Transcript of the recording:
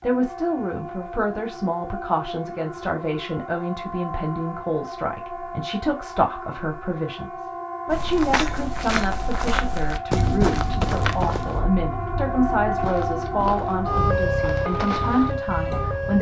There was still room for further small precautions against starvation owing to the impending coal strike, and she took stock of her provisions. But she never could summon up sufficient nerve to brood to so awful a mimic. Circumcised roses fall onto the window seat, and from time to time, when